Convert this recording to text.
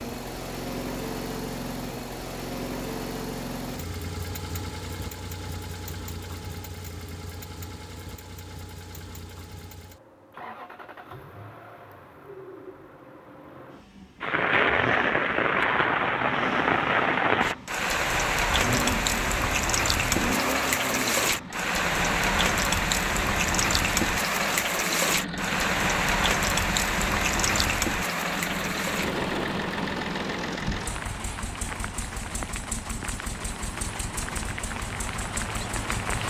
(no speech)